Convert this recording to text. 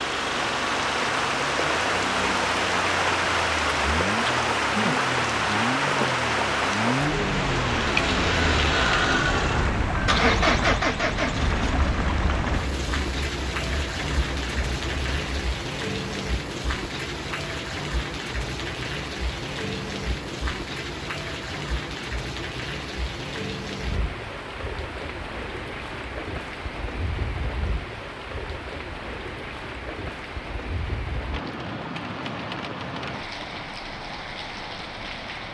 (no speech)